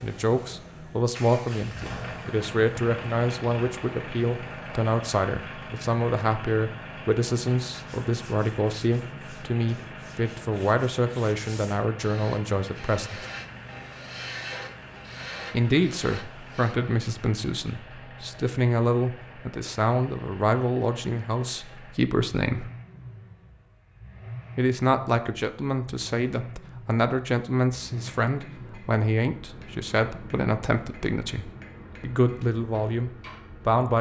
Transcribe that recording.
The jokes of a small community, it is rare to recognize one which would appeal to an outsider, but some of the happier witticisms of this article seem to me fit for wider circulation than our journal enjoys at present. "Indeed, sir," grunted Mrs. Bensusan, stiffening a little at the sound of a rival lodging-house keeper's name. "It is not like a gentleman to say that another gentleman's his friend when he ain't," she said with an attempt at dignity. The good little volume, bound by